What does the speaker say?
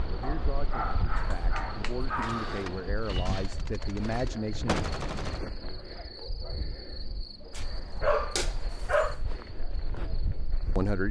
Here God takes us back in order to indicate where error lies, that the imagination